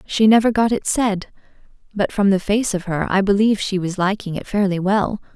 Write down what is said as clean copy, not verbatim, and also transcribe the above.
She never got it said, but from the face of her I believe she was liking it fairly well.